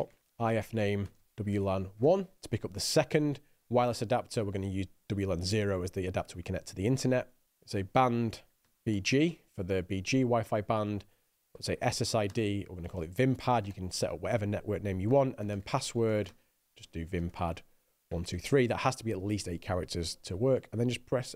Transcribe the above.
ifname WLAN1 to pick up the second wireless adapter. We're going to use WLAN0 as the adapter we connect to the internet. It's a band BG for the BG Wi-Fi band. Let's say SSID, we're going to call it VIMPAD. You can set up whatever network name you want, and then password, just do VIMPAD123. That has to be at least 8 characters to work, and then just press